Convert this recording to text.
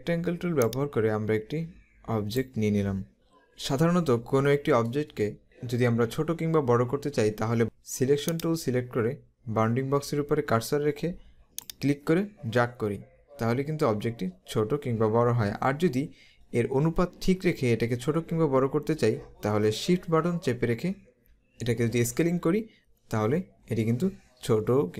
Rectangle টুল ব্যবহার করে আমরা একটি অবজেক্ট নিয়ে নিলাম। সাধারণত কোনো একটি অবজেক্টকে যদি আমরা ছোট কিংবা বড় করতে চাই তাহলে সিলেকশন টুল সিলেক্ট করে বাউন্ডিং বক্সের উপরে কার্সার রেখে ক্লিক করে ড্র্যাগ করি, তাহলে কিন্তু অবজেক্টটি ছোট কিংবা বড় হয়। আর যদি এর অনুপাত ঠিক রেখে এটাকে ছোট কিংবা বড় করতে চাই তাহলে শিফট বাটন চেপে রেখে এটাকে যদি স্কেলিং করি তাহলে এটি কিন্তু ছোট